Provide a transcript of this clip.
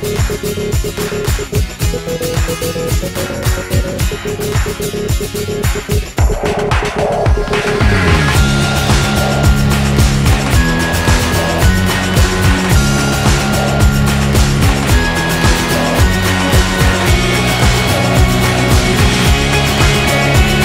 (no speech)